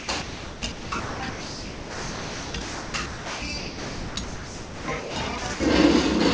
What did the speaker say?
(no speech)